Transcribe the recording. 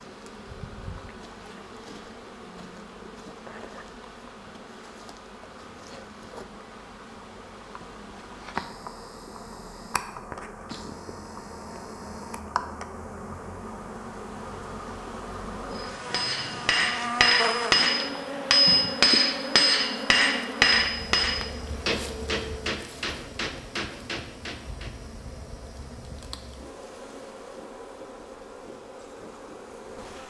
(no speech)